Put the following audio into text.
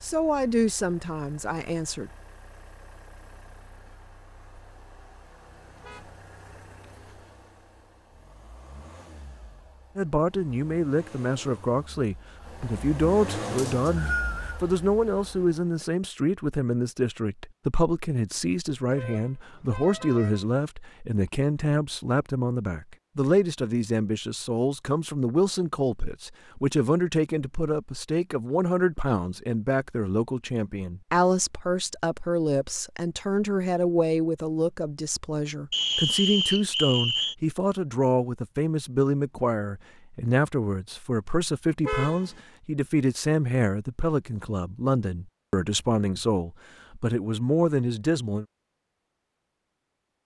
"So I do sometimes," I answered. Barton, you may lick the Master of Croxley, but if you don't, we're done. For there's no one else who is in the same street with him in this district. The publican had seized his right hand, the horse dealer his left, and the Cantab slapped him on the back. The latest of these ambitious souls comes from the Wilson coal pits, which have undertaken to put up a stake of 100 pounds and back their local champion. Alice pursed up her lips and turned her head away with a look of displeasure. Conceding 2 stone, he fought a draw with the famous Billy McGuire, and afterwards, for a purse of 50 pounds, he defeated Sam Hare at the Pelican Club, London, for a desponding soul. But it was more than his dismal